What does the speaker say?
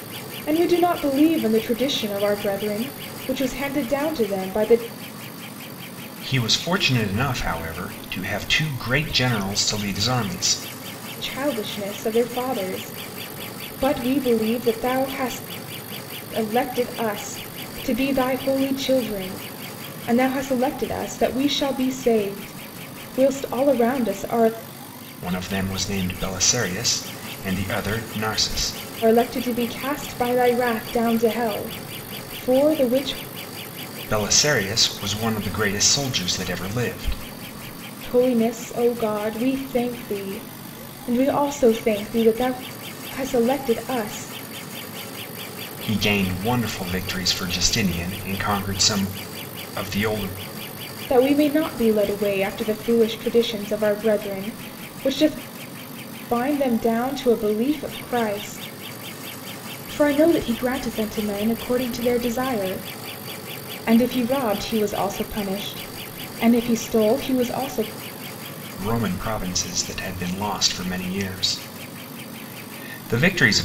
and who do not believe in the tradition of our brethren, which was handed down to them by the... He was fortunate enough, however, to have 2 great generals to lead his armies. ...childishness of their fathers. But we believe that thou hast elected us to be thy holy children, and thou hast elected us that we shall be saved, whilst all around us are... One of them was named Belisarius, and the other Narcissus. ...are elected to be cast by thy wrath down to hell, for the which... Belisarius was one of the greatest soldiers that ever lived. Holiness, O God, we thank thee, and we also thank thee that thou hast elected us. He gained wonderful victories for Justinian and conquered some of the older... That we may not be led away after the foolish traditions of our brethren, which doth bind them down to a belief of Christ. For I know that he granteth unto men according to their desire. And if he robbed, he was also punished. And if he stole, he was also... Roman provinces that had been lost for many years. The victories